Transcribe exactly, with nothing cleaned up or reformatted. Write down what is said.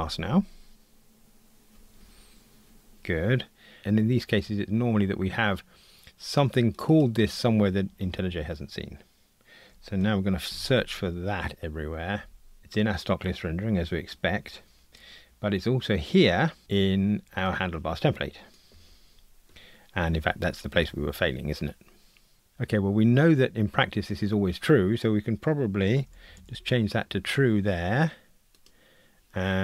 now. Good. And in these cases, it's normally that we have something called this somewhere that IntelliJ hasn't seen. So now we're going to search for that everywhere. It's in our stock list rendering as we expect, but it's also here in our handlebars template. And in fact, that's the place we were failing, isn't it? Okay, well, we know that in practice this is always true, so we can probably just change that to true there. And